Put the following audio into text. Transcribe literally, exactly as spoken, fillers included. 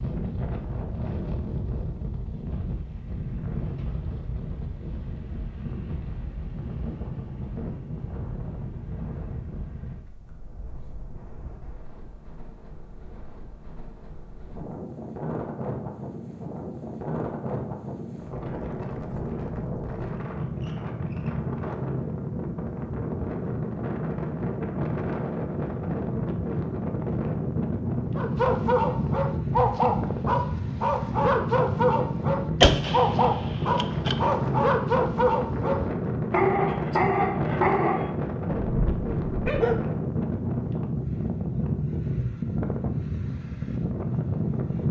(no speech)